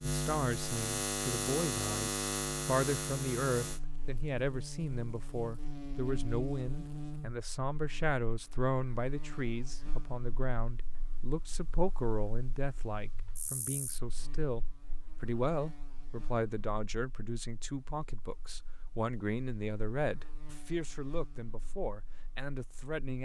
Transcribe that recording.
stars seemed, to the boy's eyes, farther from the earth than he had ever seen them before. There was no wind, and the somber shadows thrown by the trees upon the ground looked sepulchral and deathlike from being so still. "Pretty well," replied the Dodger, producing 2 pocketbooks, one green and the other red. A fiercer look than before, and a threatening